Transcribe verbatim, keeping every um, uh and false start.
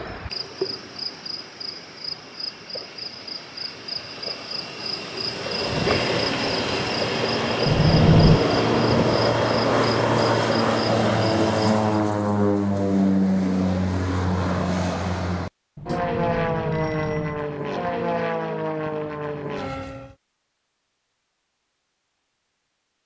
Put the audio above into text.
(no speech)